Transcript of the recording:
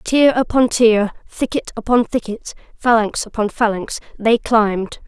Tier upon tier, thicket upon thicket, phalanx upon phalanx, they climbed.